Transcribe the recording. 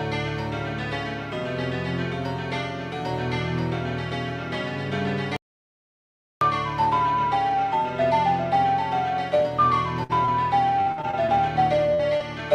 (no speech)